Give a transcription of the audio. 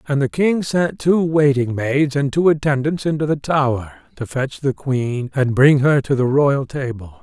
And the king sent 2 waiting maids and 2 attendants into the tower, to fetch the queen, and bring her to the royal table.